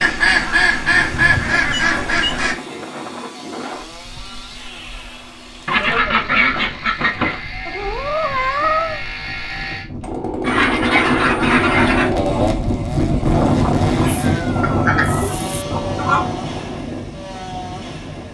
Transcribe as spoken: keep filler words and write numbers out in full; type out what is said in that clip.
(no speech)